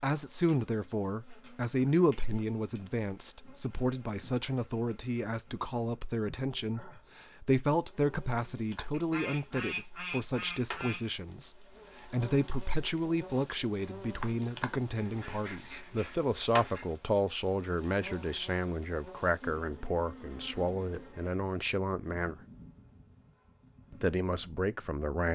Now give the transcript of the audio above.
As soon, therefore, as a new opinion was advanced, supported by such an authority as to call up their attention, they felt their capacity totally unfitted for such disquisitions, and they perpetually fluctuated between the contending parties. The philosophical tall soldier measured a sandwich of cracker and pork and swallowed it in a nonchalant manner, that he must break from the rank